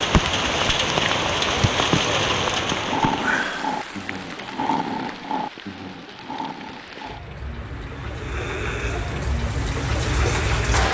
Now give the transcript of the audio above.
Mhm.